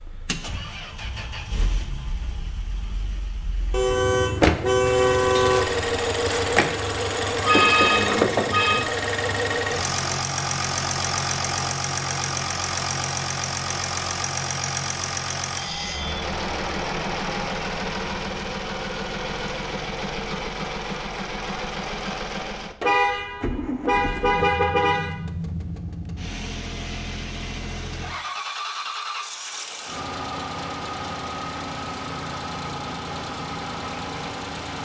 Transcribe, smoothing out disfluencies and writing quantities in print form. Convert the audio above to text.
(no speech)